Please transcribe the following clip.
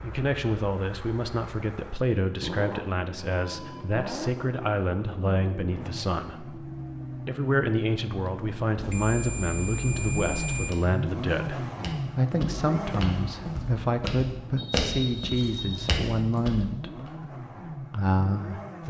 In connection with all this, we must not forget that Plato described Atlantis as that sacred island lying beneath the sun. Everywhere in the ancient world we find the minds of men looking to the west for the land of the dead. I think sometimes, if I could but see Jesus for one moment.